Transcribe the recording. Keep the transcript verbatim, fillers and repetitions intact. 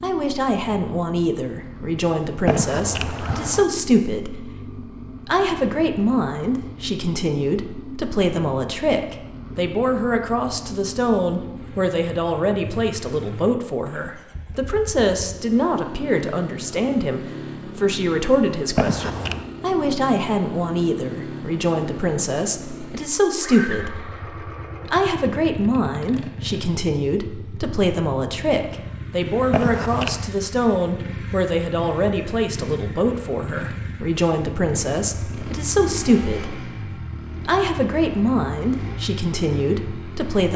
"I wish I hadn't one either," rejoined the Princess. "It is so stupid. I have a great mind," she continued, "to play them all a trick." They bore her across to the stone, where they had already placed a little boat for her. The Princess did not appear to understand him, for she retorted his question. "I wish I hadn't one either," rejoined the Princess. "It is so stupid. I have a great mind," she continued, "to play them all a trick." They bore her across to the stone, where they had already placed a little boat for her. Rejoined the Princess. "It is so stupid. I have a great mind," she continued, "to play them